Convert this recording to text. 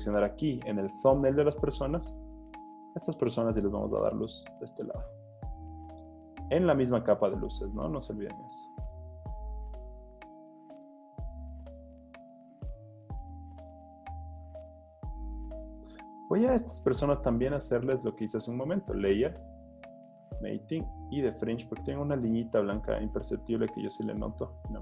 seleccionar aquí en el thumbnail de las personas, a estas personas y les vamos a dar luz de este lado. En la misma capa de luces, ¿no? No se olviden eso. Voy a estas personas también hacerles lo que hice hace un momento, layer, mating y de fringe, porque tienen una liñita blanca imperceptible que yo sí le noto.